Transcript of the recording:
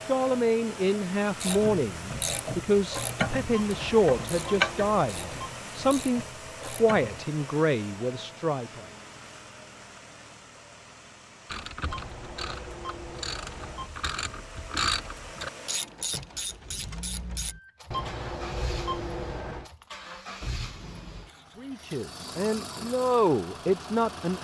Charlemagne in half mourning because Pepin the Short had just died. Something quiet in grey with a stripe on it. And no, it's not an